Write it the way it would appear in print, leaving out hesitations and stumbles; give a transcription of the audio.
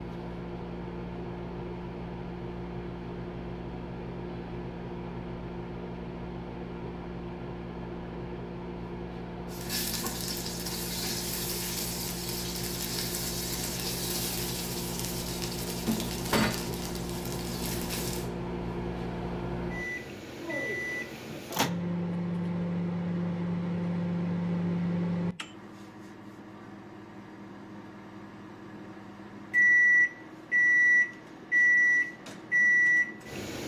(no speech)